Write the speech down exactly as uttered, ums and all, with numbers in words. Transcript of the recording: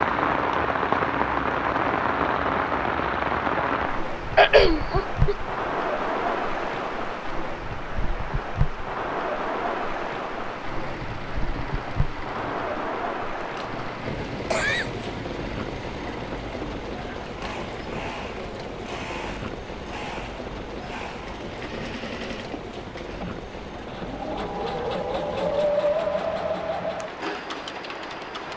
(no speech)